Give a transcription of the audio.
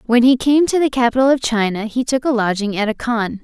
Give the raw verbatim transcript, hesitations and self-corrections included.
When he came to the capital of China, he took a lodging at a khan.